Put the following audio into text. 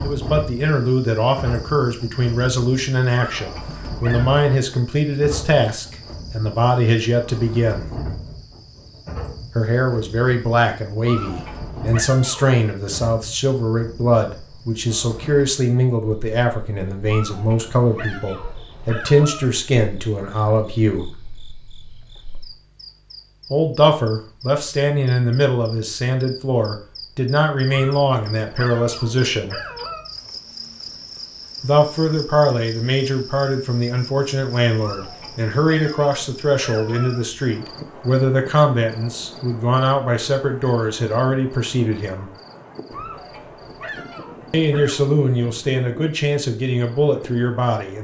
It was but the interlude that often occurs between resolution and action, when the mind has completed its task and the body has yet to begin. Her hair was very black and wavy, and some strain of the South's chivalric blood, which is so curiously mingled with the African in the veins of most colored people, had tinged her skin to an olive hue. Old Duffer, left standing in the middle of his sanded floor, did not remain long in that perilous position. Without further parley, the Major parted from the unfortunate landlord, and hurried across the threshold into the street, whither the combatants, who had gone out by separate doors, had already preceded him. In your saloon you'll stand a good chance of getting a bullet through your body,